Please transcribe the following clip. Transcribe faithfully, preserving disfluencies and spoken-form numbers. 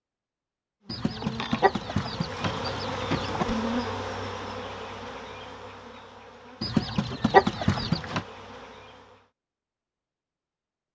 (no speech)